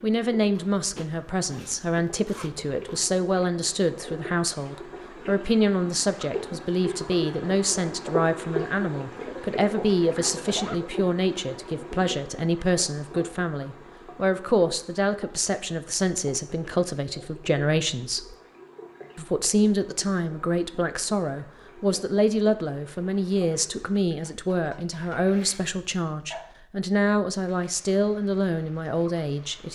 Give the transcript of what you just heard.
We never named musk in her presence. Her antipathy to it was so well understood through the household. Her opinion on the subject was believed to be that no scent derived from an animal could ever be of a sufficiently pure nature to give pleasure to any person of good family, where of course the delicate perception of the senses had been cultivated for generations. Of what seemed at the time a great black sorrow was that Lady Ludlow for many years took me, as it were, into her own special charge, and now, as I lie still and alone in my old age, it